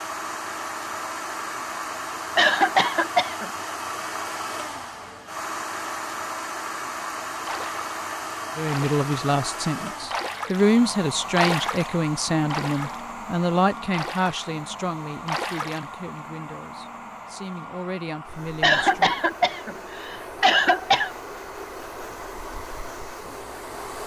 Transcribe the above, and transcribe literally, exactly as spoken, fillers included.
Very middle of his last sentence. The rooms had a strange echoing sound in them, and the light came harshly and strongly in through the uncurtained windows, seeming already unfamiliar and strong.